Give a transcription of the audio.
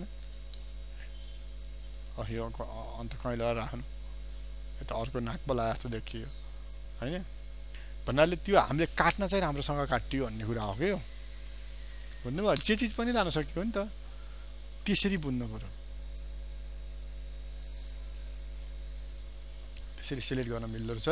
यो अन्त कहिले राख्नु यता अर्को नाक बलाए जस्तो देखियो हैन भन्नाले त्यो हामीले काट्न चाहिँ राम्रोसँग काटियो भन्ने कुरा हो के हो भन्नुभयो जे चीज पनि लान सकियो नि त त्यसरी बुझ्नु पर्यो त्यसरी सिलेक्ट गर्न मिल्दो रहेछ